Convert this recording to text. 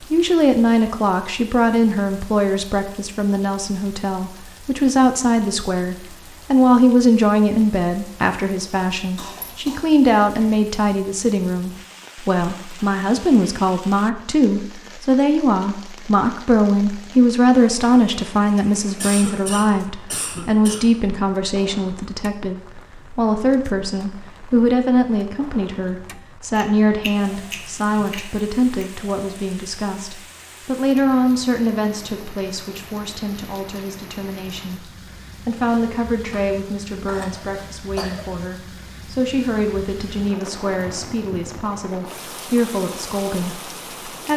Usually at 9 o'clock, she brought in her employer's breakfast from the Nelson Hotel, which was outside the square, and while he was enjoying it in bed, after his fashion, she cleaned out and made tidy the sitting room. Well, my husband was called Mark, too, so there you are, Mark Berwin. He was rather astonished to find that Mrs. Vrain had arrived, and was deep in conversation with the detective, while a third person, who had evidently accompanied her, sat near at hand, silent but attentive to what was being discussed. But later on certain events took place which forced him to alter his determination, and found the covered tray with Mr. Berwin's breakfast waiting for her, so she hurried with it to Geneva Square as speedily as possible, fearful of scolding.